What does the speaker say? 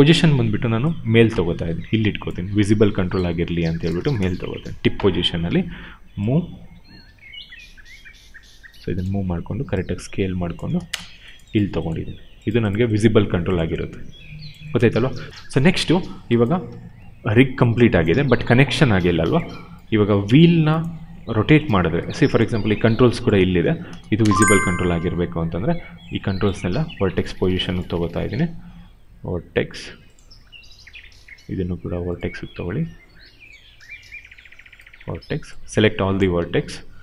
Position ಬಂದುಬಿಟ್ಟು ನಾನು ಮೇಲ್ ತೊಗೋತಾ ಇದ್ದೀನಿ, ಇಲ್ಲಿ ಇಟ್ಕೋತೀನಿ, ವಿಸಿಬಲ್ ಕಂಟ್ರೋಲ್ ಆಗಿರಲಿ ಅಂತ ಹೇಳ್ಬಿಟ್ಟು ಮೇಲ್ ತೊಗೋತೀನಿ. Tip ಪೊಸಿಷನಲ್ಲಿ move. ಸೊ ಇದನ್ನು ಮೂವ್ ಮಾಡಿಕೊಂಡು ಕರೆಕ್ಟಾಗಿ ಸ್ಕೇಲ್ ಮಾಡಿಕೊಂಡು ಇಲ್ಲಿ ತೊಗೊಂಡಿದ್ದೀನಿ. ಇದು ನನಗೆ ವಿಸಿಬಲ್ ಕಂಟ್ರೋಲ್ ಆಗಿರುತ್ತೆ, ಗೊತ್ತಾಯ್ತಲ್ವ? ಸೊ ನೆಕ್ಸ್ಟು ಇವಾಗ ರಿಗ್ ಕಂಪ್ಲೀಟ್ ಆಗಿದೆ, ಬಟ್ ಕನೆಕ್ಷನ್ ಆಗಿಲ್ಲ ಅಲ್ವಾ? ಇವಾಗ ವೀಲ್ನ ರೊಟೇಟ್ ಮಾಡಿದ್ರೆ, ಫಾರ್ ಎಕ್ಸಾಂಪಲ್ ಈ ಕಂಟ್ರೋಲ್ಸ್ ಕೂಡ ಇಲ್ಲಿದೆ, ಇದು ವಿಸಿಬಲ್ ಕಂಟ್ರೋಲ್ ಆಗಿರಬೇಕು ಅಂತಂದರೆ ಈ ಕಂಟ್ರೋಲ್ಸ್ನೆಲ್ಲ ವರ್ಟೆಕ್ಸ್ ಪೊಸಿಷನ್ಗೆ ತೊಗೋತಾ ಇದ್ದೀನಿ. ವರ್ಟೆಕ್ಸ್, ಇದನ್ನು ಕೂಡ ವರ್ಟೆಕ್ಸ್ಗೆ ತೊಗೊಳ್ಳಿ. Vertex, select all the vertex.